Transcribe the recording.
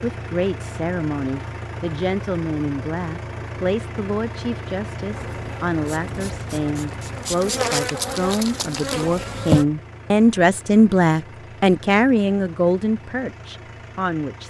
With great ceremony, the gentleman in black placed the Lord Chief Justice on a lacquer stand close by the throne of the dwarf king, and dressed in black and carrying a golden perch on which